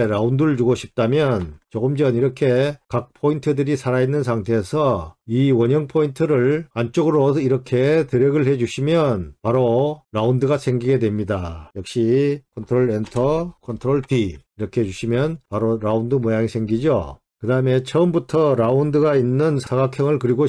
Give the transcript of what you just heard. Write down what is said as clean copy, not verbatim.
라운드를 주고 싶다면 조금 전 이렇게 각 포인트들이 살아있는 상태에서 이 원형 포인트를 안쪽으로 이렇게 드래그를 해주시면 바로 라운드가 생기게 됩니다. 역시 컨트롤 엔터, 컨트롤 D 이렇게 해주시면 바로 라운드 모양이 생기죠. 그 다음에 처음부터 라운드가 있는 사각형을 그리고